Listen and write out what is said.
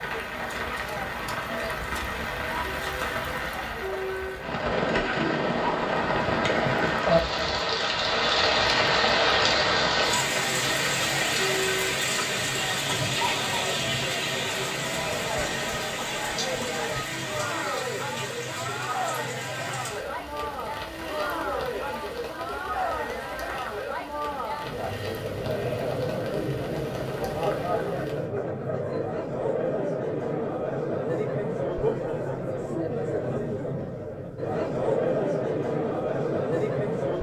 (no speech)